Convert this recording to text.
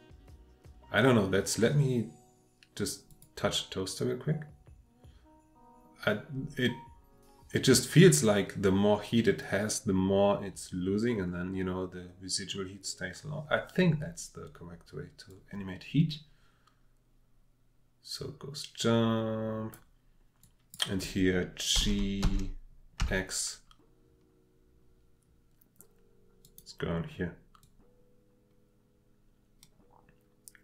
I don't know. Let me just touch the toaster real quick. It just feels like the more heat it has, the more it's losing, and then, you know, the residual heat stays long. I think that's the correct way to animate heat. So it goes jump, and here G, X. Let's go on here.